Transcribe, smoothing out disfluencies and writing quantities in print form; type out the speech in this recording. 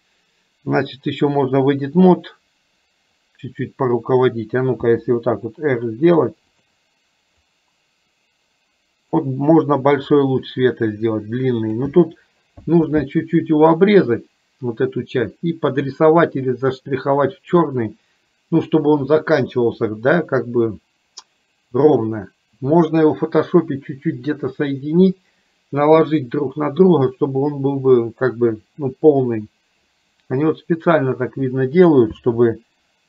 Значит, еще можно в Edit Mode чуть-чуть поруководить. А ну-ка, если вот так вот R сделать. Вот можно большой луч света сделать, длинный. Но тут нужно чуть-чуть его обрезать, вот эту часть, и подрисовать или заштриховать в черный, ну, чтобы он заканчивался, да, как бы ровно. Можно его в фотошопе чуть-чуть где-то соединить, наложить друг на друга, чтобы он был бы, как бы, ну, полный. Они вот специально так, видно, делают, чтобы